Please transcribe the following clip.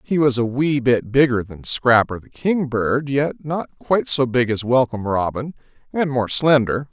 He was a wee bit bigger than Scrapper the Kingbird, yet not quite so big as Welcome Robin, and more slender.